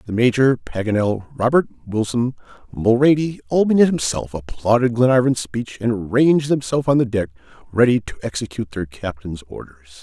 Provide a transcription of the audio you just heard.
The Major, Paganel, Robert, Wilson, Mulrady, Olbinett himself applauded Glenarvan's speech and ranged themselves on the deck, ready to execute their captain's orders.